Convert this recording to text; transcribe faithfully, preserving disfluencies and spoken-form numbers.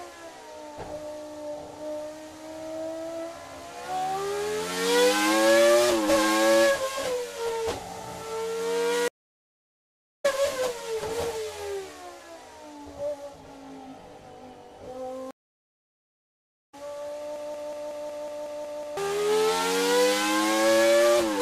(no speech)